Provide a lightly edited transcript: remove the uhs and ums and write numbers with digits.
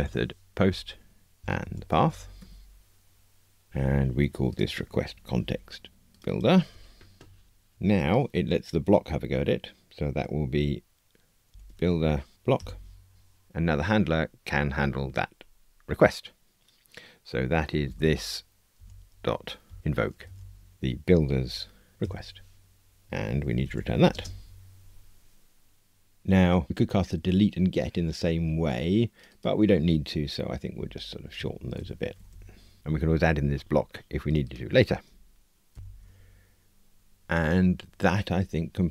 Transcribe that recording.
method post and the path, and we call this request context builder. Now it lets the block have a go at it, so that will be builder block, and now the handler can handle that request. So that is this dot invoke the builder's request, and we need to return that. Now we could cast the delete and get in the same way, but we don't need to, so I think we'll just sort of shorten those a bit, and we can always add in this block if we need to later. And that, I think,